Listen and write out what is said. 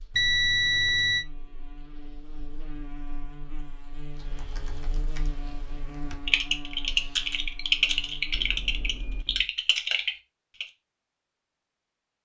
(no speech)